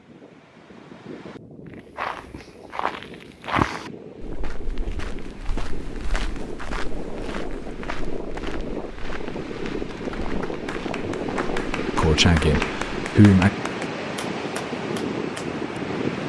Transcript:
Korchagin, whom